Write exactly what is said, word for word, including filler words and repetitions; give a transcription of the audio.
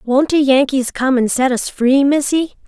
Won't the Yankees come and set us free, Missy?